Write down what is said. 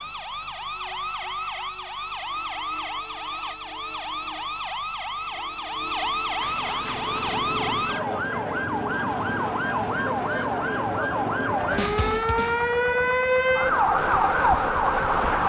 (no speech)